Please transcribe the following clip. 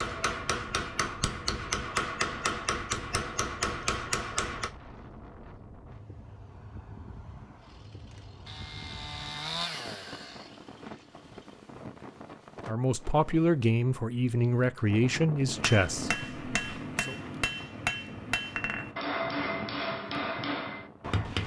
Our most popular game for evening recreation is chess.